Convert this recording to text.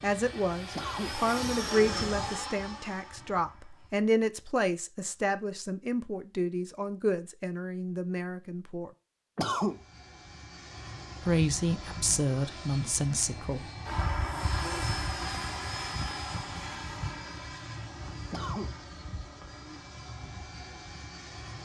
As it was, Parliament agreed to let the stamp tax drop, and in its place established some import duties on goods entering the American port. Crazy, absurd, nonsensical.